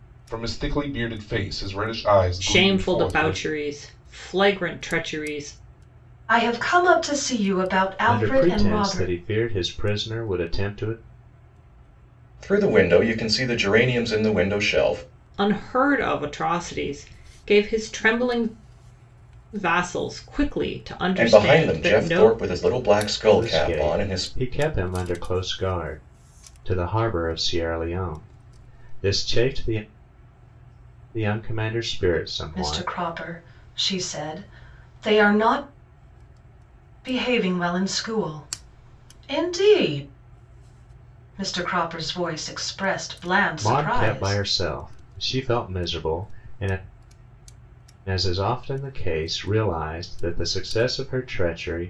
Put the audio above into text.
From his thickly bearded face, his reddish eyes... Shameful debaucheries, flagrant treacheries. I have come up to see you about Alfred and Robert. Under pretense that he feared his prisoner would attempt to it. Through the window, you can see the geraniums in the window shelf. Unheard of atrocities gave his trembling vassals quickly to understand. And behind them, Jeff Thorpe with his little black skull cap on and his... He kept him under close guard to the harbor of Sierra Leone. This chafed the young commander's spirit somewhat. Mr. Cropper, she said, they are not behaving well in school. Indeed. Mr. Cropper's voice expressed bland surprise. Maud kept by herself. She felt miserable, and as is often the case, realized that the success of her treachery